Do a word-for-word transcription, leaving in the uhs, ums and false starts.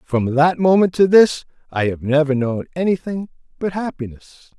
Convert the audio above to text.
From that moment to this, I have never known anything but happiness.